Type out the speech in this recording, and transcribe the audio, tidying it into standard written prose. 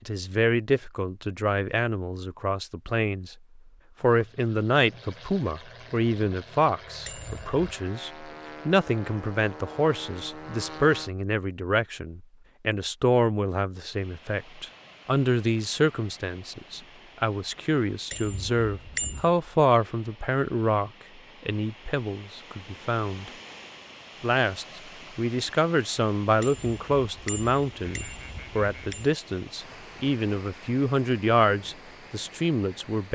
it is very difficult to drive animals across the plains, for if in the night a puma, or even a fox, approaches, nothing can prevent the horses dispersing in every direction, and a storm will have the same effect. Under these circumstances, I was curious to observe how far from the parent rock any pebbles could be found. Last, we discovered some by looking close to the mountain, for at the distance even of a few hundred yards the streamlets were